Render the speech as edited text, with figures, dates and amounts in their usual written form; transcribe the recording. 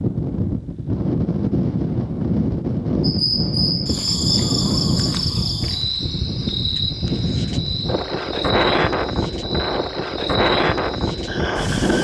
(no speech)